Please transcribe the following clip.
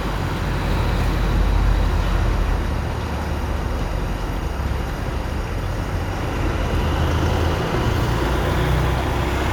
(no speech)